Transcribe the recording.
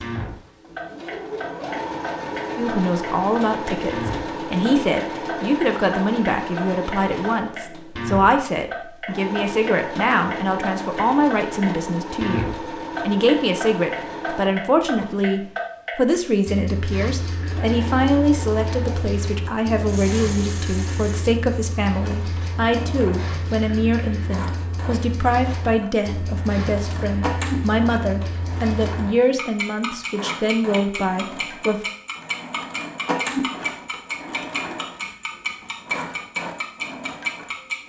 who knows all about tickets, and he said you could have got the money back if you had applied at once. So I said, give me a cigarette now and I'll transfer all my rights in the business to you. And he gave me a cigarette, but unfortunately, for this reason it appears that he finally selected the place which I have already alluded to for the sake of his family. I too, when a mere infant, was deprived by death of my best friend, my mother, and the years and months which then rolled by were